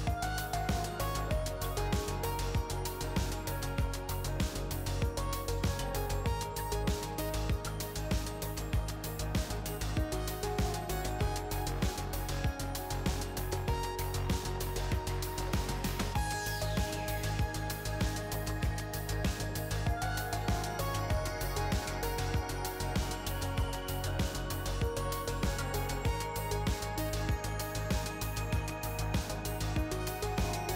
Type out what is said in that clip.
(no speech)